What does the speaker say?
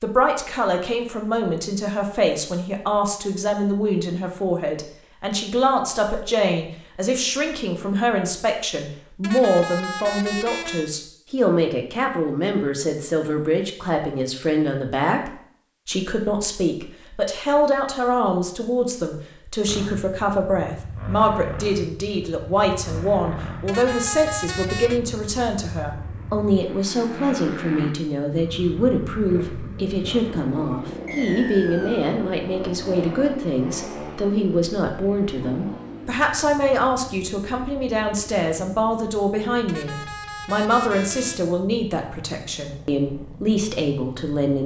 The bright colour came for a moment into her face when he asked to examine the wound in her forehead, and she glanced up at Jane, as if shrinking from her inspection more than from the doctor's. "He'll make a capital member," said Silverbridge, clapping his friend on the back. She could not speak, but held out her arms towards them till she could recover breath. Margaret did indeed look white and wan, although her senses were beginning to return to her. "Only it was so pleasant for me to know that you would approve if it should come off. He, being a man, might make his way to good things, though he was not born to them." "Perhaps I may ask you to accompany me downstairs and bar the door behind me. My mother and sister will need that protection." "I am least able to lend an